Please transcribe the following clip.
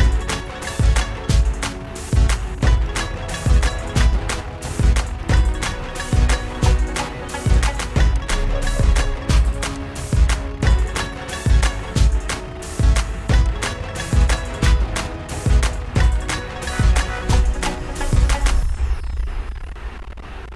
(no speech)